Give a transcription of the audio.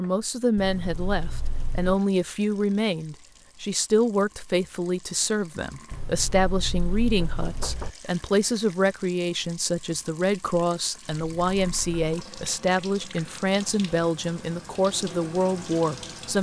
Most of the men had left, and only a few remained. She still worked faithfully to serve them, establishing reading huts and places of recreation such as the Red Cross and the YMCA, established in France and Belgium in the course of the World War.